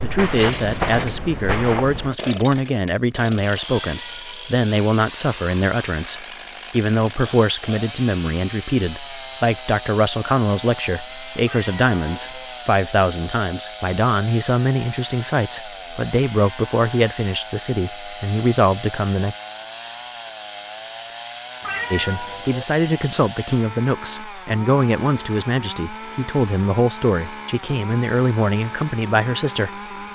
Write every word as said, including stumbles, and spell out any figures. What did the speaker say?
The truth is that, as a speaker, your words must be born again every time they are spoken. Then they will not suffer in their utterance, even though perforce committed to memory and repeated, like Doctor Russell Conwell's lecture, Acres of Diamonds, five thousand times. By dawn, he saw many interesting sights, but day broke before he had finished the city, and he resolved to come the next day. He decided to consult the King of the Nooks, and going at once to His Majesty, he told him the whole story. She came in the early morning accompanied by her sister,